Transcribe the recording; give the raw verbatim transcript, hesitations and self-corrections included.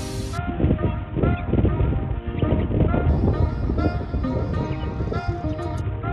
(no speech)